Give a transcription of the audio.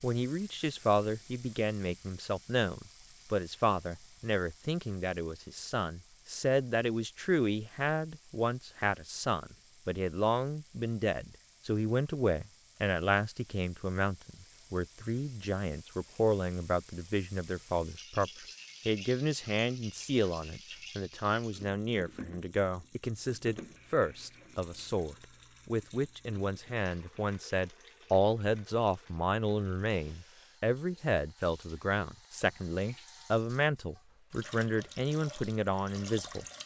When he reached his father he began making himself known, but his father, never thinking that it was his son, said that it was true he had once had a son, but he had long been dead. So he went away, and at last he came to a mountain, where 3 giants were quarrelling about the division of their father's property. He had given his hand and seal on it, and the time was now near for him to go. It consisted first of a sword, with which in one's hand if one said, "All heads off, mine will remain," every head fell to the ground. Secondly, of a mantle, which rendered anyone putting it on invisible.